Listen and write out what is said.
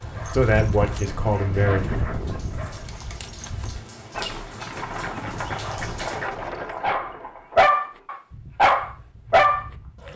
So that what is called American.